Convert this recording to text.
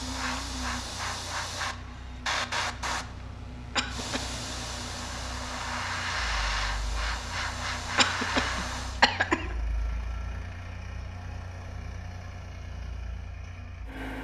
(no speech)